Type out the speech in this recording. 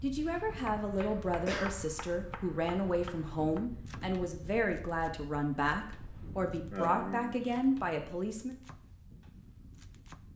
Did you ever have a little brother or sister who ran away from home and was very glad to run back or be brought back again by a policeman?